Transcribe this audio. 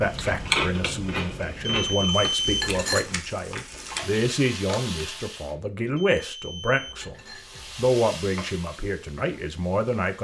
that factor in a soothing fashion, as one might speak to a frightened child. "This is young Mr. Fothergill West of Branksome. Though what brings him up here tonight is more than I can